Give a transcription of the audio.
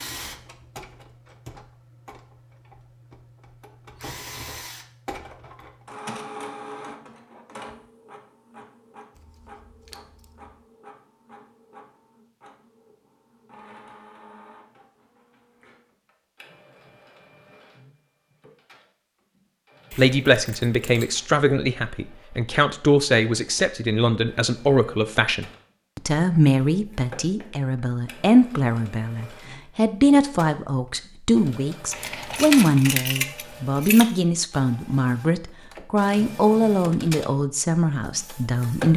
Lady Blessington became extravagantly happy, and Count d'Orsay was accepted in London as an oracle of fashion. Mary, Patty, Arabella and Clarabella had been at Five Oaks 2 weeks when one day Bobby McGinnis found Margaret crying all alone in the old summer house down in